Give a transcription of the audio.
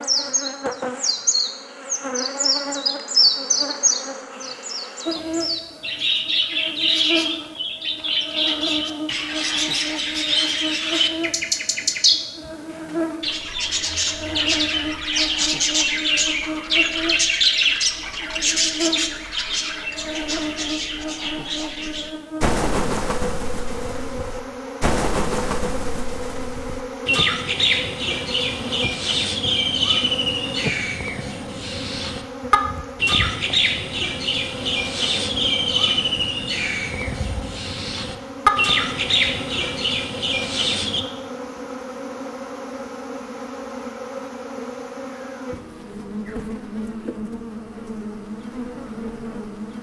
(no speech)